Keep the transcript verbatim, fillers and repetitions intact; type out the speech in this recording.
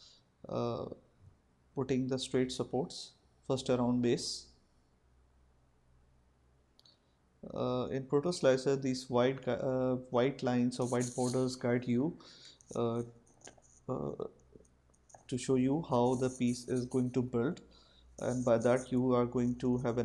uh, putting the straight supports first around base. Uh, in Protoslicer, these white uh, white lines or white borders guide you uh, uh, to show you how the piece is going to build, and by that you are going to have an